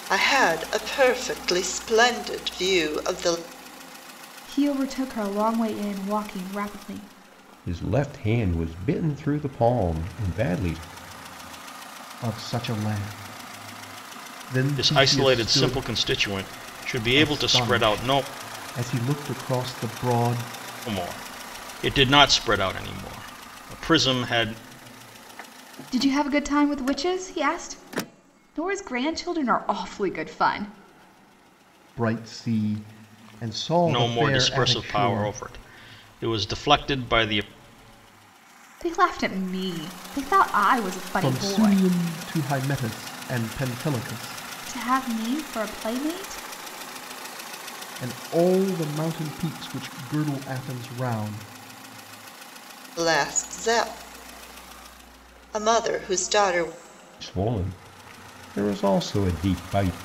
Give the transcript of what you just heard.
I had a perfectly splendid view of the... He overtook her a long way in, walking rapidly. His left hand was bitten through the palm and badly. Of such a land. Then this isolated, simple constituent should be able to spread out no... As he looked across the broad... No more. It did not spread out anymore. A prism had... Did you have a good time with witches? He asked. Nora's grandchildren are awfully good fun. Bright sea, and saw no more dispersive power over it. It was deflected by the... They laughed at me. They thought I was a funny boy. From Sunium to Hymettus and Pentelicus. To have me for a playmate? And all the mountain peaks which girdle Athens round. Last Zep. A mother whose daughter... Swollen. There was also a deep bite